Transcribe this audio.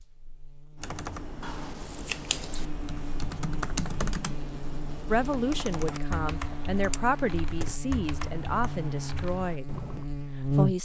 Revolution would come, and their property be seized and often destroyed. For he